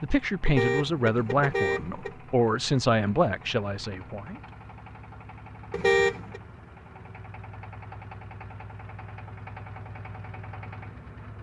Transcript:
The picture painted was a rather black one, or since I am black, shall I say white?